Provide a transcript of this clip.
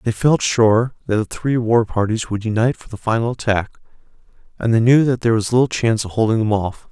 They felt sure that the three war parties would unite for the final attack, and they knew that there was little chance of holding them off.